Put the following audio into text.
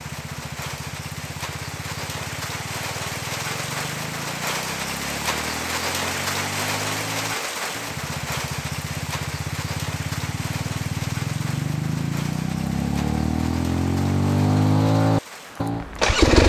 (no speech)